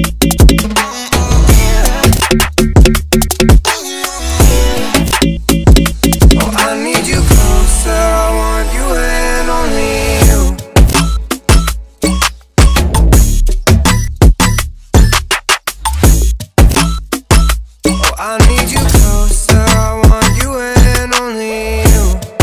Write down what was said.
I need you closer, I want you and only you.